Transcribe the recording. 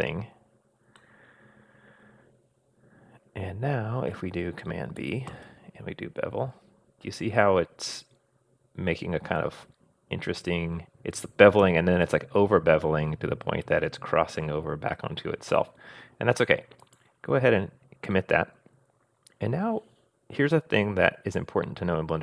thing. And now if we do Command B and we do bevel, do you see how it's making a kind of interesting, it's beveling and then it's like over beveling to the point that it's crossing over back onto itself. And that's okay. Go ahead and commit that. And now here's a thing that is important to know in Blender.